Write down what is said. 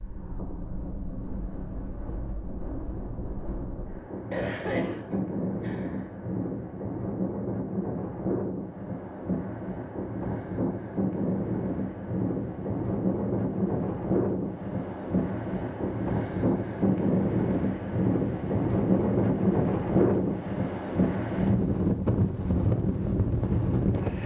(no speech)